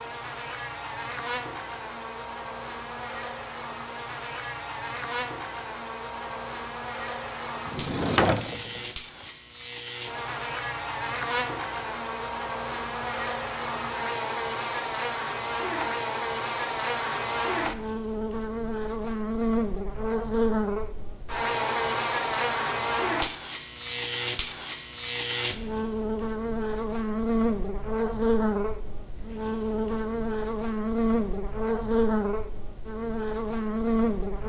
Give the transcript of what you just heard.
(no speech)